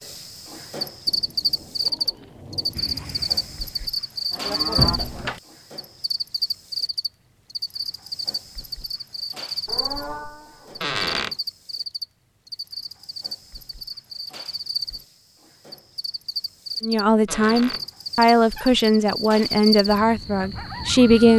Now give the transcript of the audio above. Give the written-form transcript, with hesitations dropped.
All the time. Pile of cushions at one end of the hearthrug. She begins